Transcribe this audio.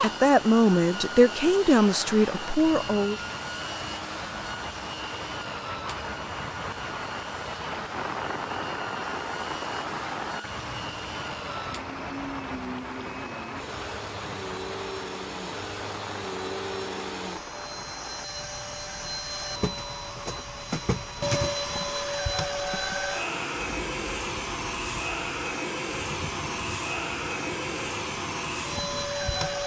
At that moment there came down the street a poor old